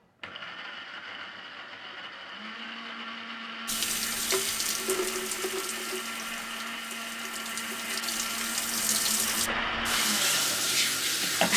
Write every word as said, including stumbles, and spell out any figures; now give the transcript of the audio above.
(no speech)